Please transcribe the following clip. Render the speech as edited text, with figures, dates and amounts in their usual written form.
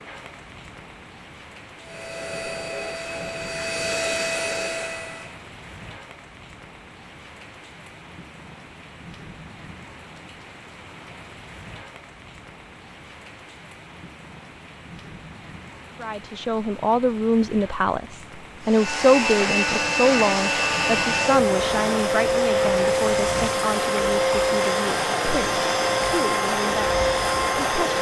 To show him all the rooms in the palace, and it was so big and took so long that the sun was shining brightly again before they stepped onto the roof to see the view. Quick, who was in that? He pushed